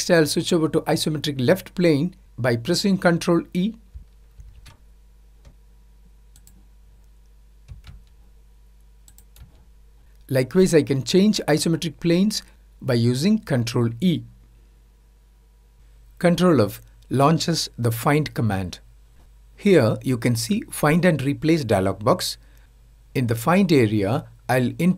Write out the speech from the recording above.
I'll switch over to isometric left plane by pressing Ctrl E. Likewise, I can change isometric planes by using Ctrl E. Ctrl F launches the Find command. Here you can see Find and Replace dialog box. In the Find area, I'll input